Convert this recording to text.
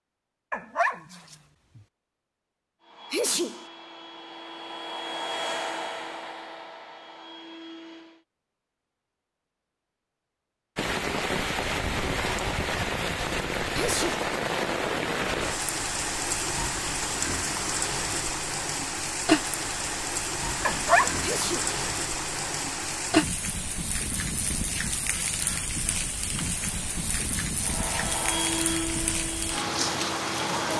(no speech)